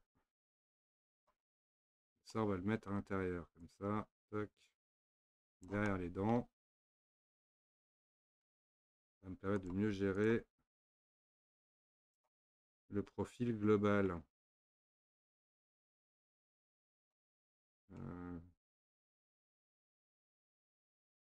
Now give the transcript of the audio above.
Ça, on va le mettre à l'intérieur, comme ça, toc, derrière les dents. Ça me permet de mieux gérer le profil global.